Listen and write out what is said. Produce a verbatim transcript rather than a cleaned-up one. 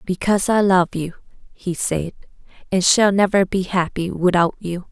"Because I love you," he said, "and shall never be happy without you."